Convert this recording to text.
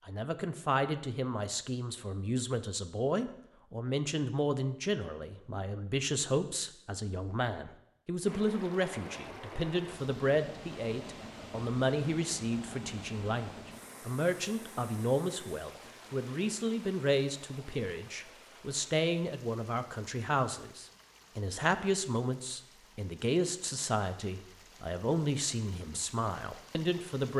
I never confided to him my schemes for amusement as a boy, or mentioned more than generally my ambitious hopes as a young man. He was a political refugee, dependent for the bread he ate on the money he received for teaching language, a merchant of enormous wealth who had recently been raised to the peerage, was staying at one of our country houses. In his happiest moments, in the gayest society, I have only seen him smile. Dependent for the bread